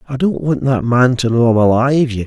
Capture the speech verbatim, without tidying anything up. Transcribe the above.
I don't want that man to know I'm alive, you